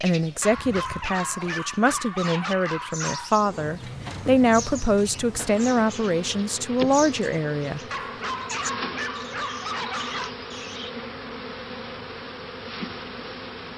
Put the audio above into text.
and an executive capacity which must have been inherited from their father, they now propose to extend their operations to a larger area.